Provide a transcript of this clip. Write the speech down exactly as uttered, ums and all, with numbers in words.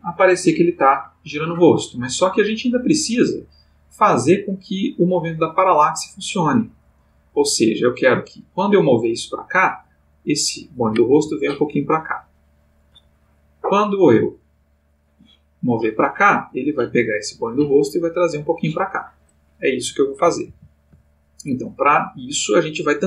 aparecer que ele está girando o rosto. Mas só que a gente ainda precisa fazer com que o movimento da paralaxe funcione. Ou seja, eu quero que quando eu mover isso para cá, esse bone do rosto venha um pouquinho para cá. Quando eu mover para cá, ele vai pegar esse bone do rosto e vai trazer um pouquinho para cá. É isso que eu vou fazer. Então, para isso, a gente vai